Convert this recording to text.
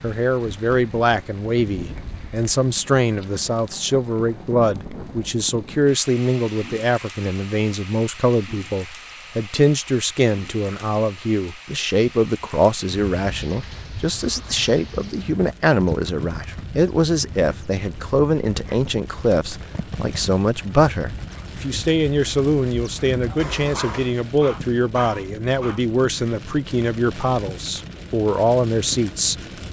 Her hair was very black and wavy, and some strain of the South's chivalric blood, which is so curiously mingled with the African in the veins of most colored people, had tinged her skin to an olive hue. The shape of the cross is irrational, just as the shape of the human animal is irrational. It was as if they had cloven into ancient cliffs like so much butter. If you stay in your saloon, you'll stand a good chance of getting a bullet through your body, and that would be worse than the creaking of your paddles, who were all in their seats.